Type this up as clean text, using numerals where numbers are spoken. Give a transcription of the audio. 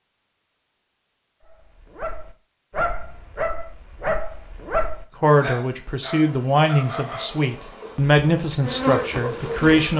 Corridor which pursued the windings of the suite. In magnificent structure, the creation of